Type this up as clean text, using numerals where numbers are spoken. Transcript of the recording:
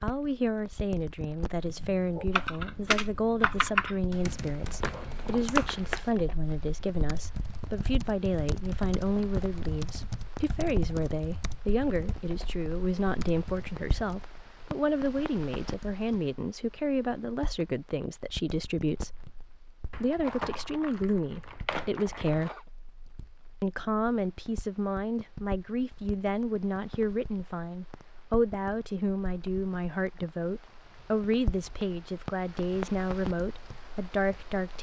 All we hear or say in a dream that is fair and beautiful is like the gold of the subterranean spirits. It is rich and splendid when it is given us, but viewed by daylight we find only withered leaves. 2 fairies were they. The younger, it is true, was not Dame Fortune herself, but one of the waiting maids of her handmaidens who carry about the lesser good things that she distributes. The other looked extremely gloomy. It was Care. In calm and peace of mind, my grief you then would not here written find. O thou, to whom I do my heart devote, O read this page of glad days now remote, a dark, dark